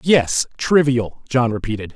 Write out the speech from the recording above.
"Yes, trivial," John repeated.